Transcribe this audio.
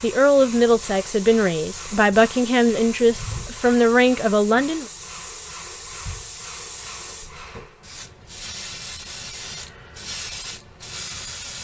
The Earl of Middlesex had been raised, by Buckingham's interest, from the rank of a London